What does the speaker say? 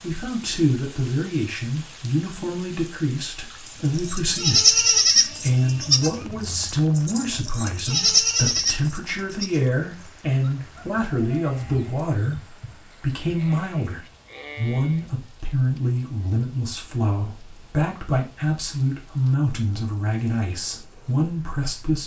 We found, too, that the variation uniformly decreased as we proceeded, and what was still more surprising, that the temperature of the air, and latterly of the water, became milder. One apparently limitless flow, backed by absolute mountains of ragged ice, one precipice